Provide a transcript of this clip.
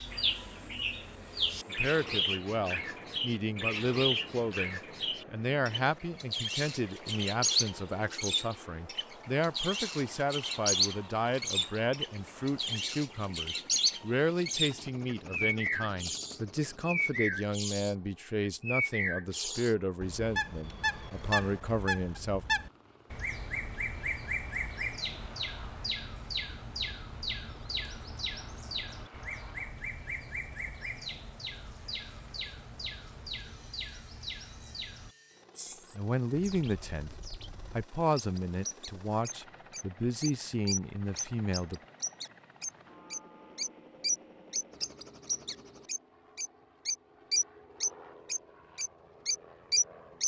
comparatively well, needing but little clothing, and they are happy and contented in the absence of actual suffering. They are perfectly satisfied with a diet of bread and fruit and cucumbers, rarely tasting meat of any kind. The discomfited young man betrays nothing of the spirit of resentment upon recovering himself. And when leaving the tent, I pause a minute to watch the busy scene in the female department.